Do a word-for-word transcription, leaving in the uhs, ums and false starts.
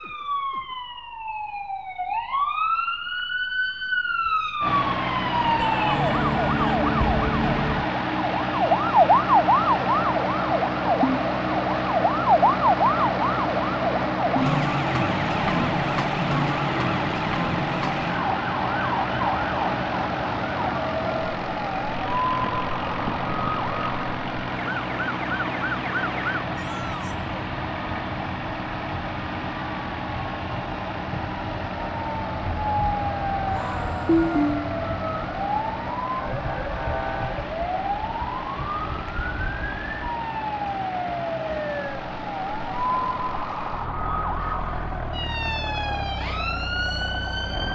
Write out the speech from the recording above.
(no speech)